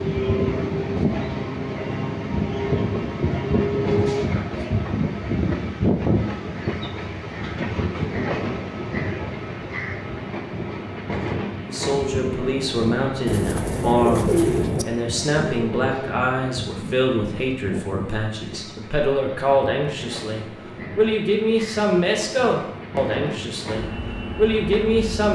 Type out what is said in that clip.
Soldier police were mounted and armed, and their snapping black eyes were filled with hatred for Apaches. The peddler called anxiously, "Will you give me some mezcal?" Called anxiously, "Will you give me some